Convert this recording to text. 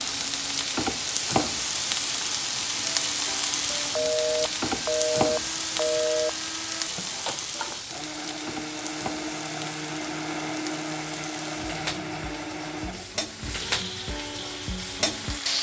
(no speech)